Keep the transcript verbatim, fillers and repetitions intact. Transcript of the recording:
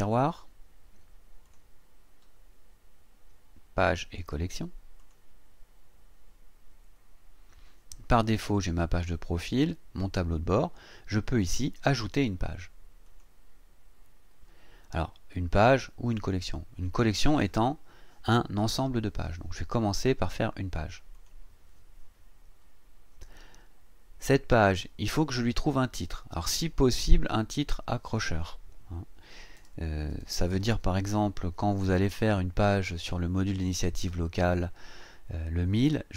tiroir, page et collection. Par défaut, j'ai ma page de profil, mon tableau de bord. Je peux ici ajouter une page. Alors, une page ou une collection. Une collection étant un ensemble de pages. Donc, je vais commencer par faire une page. Cette page, il faut que je lui trouve un titre. Alors, si possible, un titre accrocheur. Euh, ça veut dire, par exemple, quand vous allez faire une page sur le module d'initiative locale, euh, le mille,